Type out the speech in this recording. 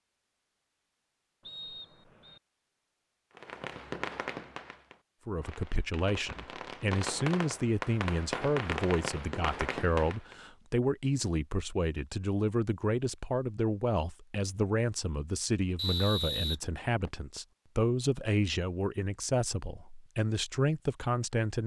of a capitulation, and as soon as the Athenians heard the voice of the Gothic herald, they were easily persuaded to deliver the greatest part of their wealth as the ransom of the city of Minerva and its inhabitants. Those of Asia were inaccessible, and the strength of Constantinople